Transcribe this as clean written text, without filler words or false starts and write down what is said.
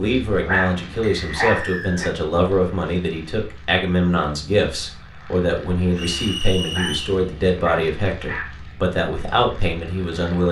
believe or acknowledge Achilles himself to have been such a lover of money that he took Agamemnon's gifts, or that when he had received payment he restored the dead body of Hector, but that without payment he was unwilling